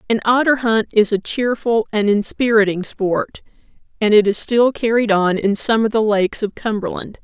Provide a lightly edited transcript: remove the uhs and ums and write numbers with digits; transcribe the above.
An otter hunt is a cheerful and inspiriting sport, and it is still carried on in some of the lakes of Cumberland.